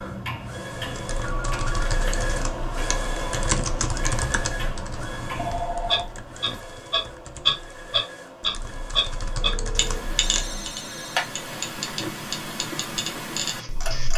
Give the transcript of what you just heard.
(no speech)